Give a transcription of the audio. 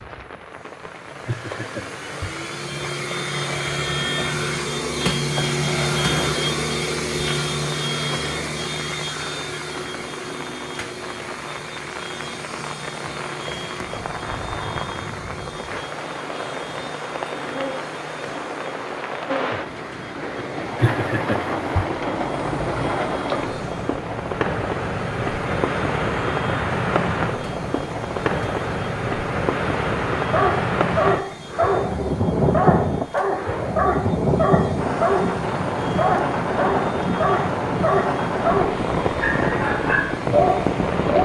(no speech)